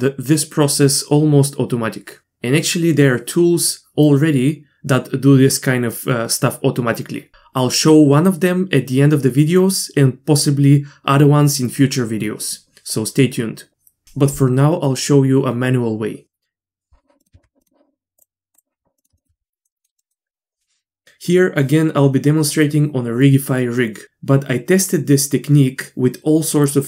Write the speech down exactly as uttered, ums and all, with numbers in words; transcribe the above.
the, this process almost automatic. And actually there are tools already that do this kind of uh, stuff automatically. I'll show one of them at the end of the videos and possibly other ones in future videos. So stay tuned. But for now, I'll show you a manual way. Here again, I'll be demonstrating on a Rigify rig, but I tested this technique with all sorts of